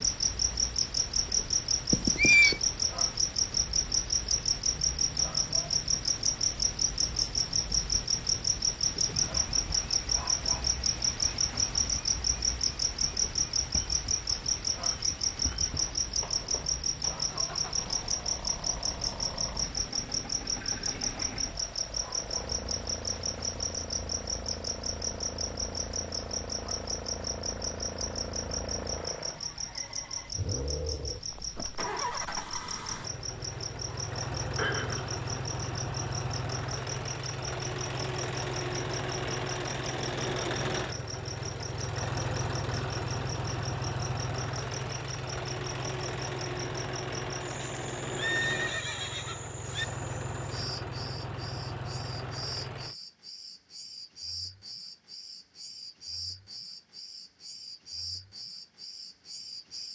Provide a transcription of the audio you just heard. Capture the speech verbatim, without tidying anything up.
(no speech)